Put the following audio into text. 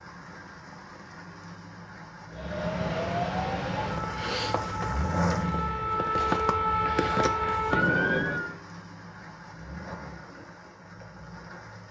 (no speech)